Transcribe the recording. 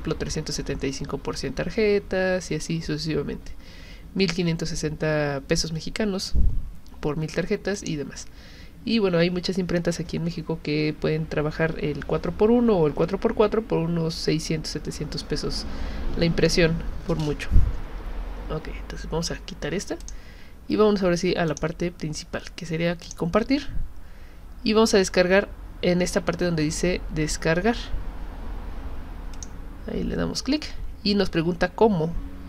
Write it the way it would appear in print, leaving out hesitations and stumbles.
375 por 100 tarjetas y así sucesivamente. 1.560 pesos mexicanos por 1000 tarjetas y demás. Y bueno, hay muchas imprentas aquí en México que pueden trabajar el 4x1 o el 4x4 por unos 600-700 pesos la impresión, por mucho. Ok, entonces vamos a quitar esta y vamos ahora sí a la parte principal, que sería aquí compartir, y vamos a descargar en esta parte donde dice descargar. Ahí le damos clic y nos pregunta cómo.